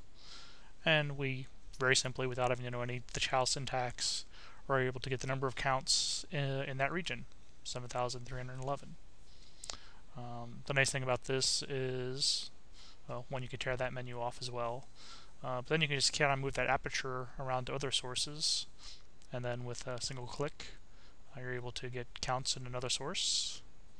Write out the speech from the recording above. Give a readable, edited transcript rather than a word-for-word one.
And we, very simply, without having to know any of the chow syntax, are able to get the number of counts in that region, 7,311. The nice thing about this is, well, one, you can tear that menu off as well, but then you can just kind of move that aperture around to other sources, and then with a single click, you're able to get counts in another source,